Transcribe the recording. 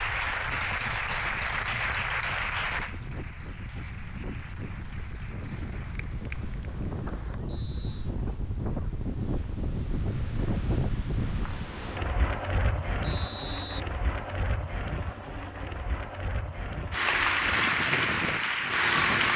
(no speech)